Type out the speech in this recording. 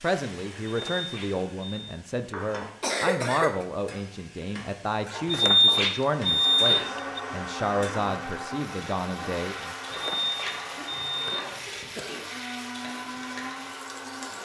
Presently he returned to the old woman and said to her, I marvel, O ancient dame, at thy choosing to sojourn in this place. And Shahrazad perceived the dawn of day